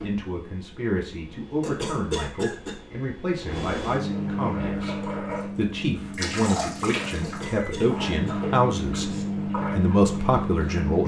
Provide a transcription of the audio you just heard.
into a conspiracy to overturn Michael and replace him by Isaac Comnenus. The chief was one of the ancient Cappadocian houses, and the most popular general